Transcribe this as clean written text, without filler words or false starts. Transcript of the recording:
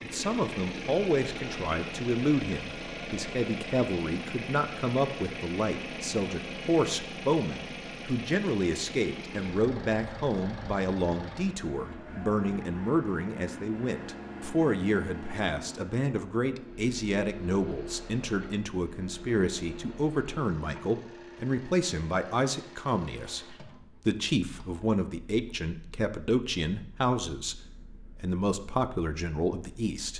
Some of them always contrived to elude him. His heavy cavalry could not come up with the light Seljuk horse bowmen, who generally escaped and rode back home by a long detour, burning and murdering as they went. Before a year had passed, a band of great Asiatic nobles entered into a conspiracy to overturn Michael and replace him by Isaac Comnenus, the chief of one of the ancient Cappadocian houses and the most popular general of the East.